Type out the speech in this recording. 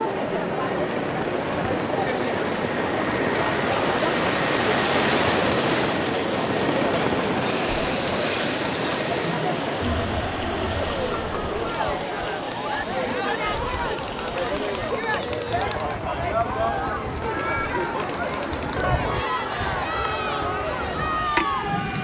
(no speech)